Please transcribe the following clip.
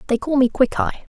They call me Quick Eye.